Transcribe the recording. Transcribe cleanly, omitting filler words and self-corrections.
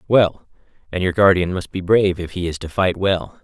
Well, and your guardian must be brave if he is to fight well.